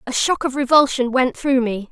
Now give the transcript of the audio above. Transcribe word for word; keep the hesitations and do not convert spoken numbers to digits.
A shock of revulsion went through me.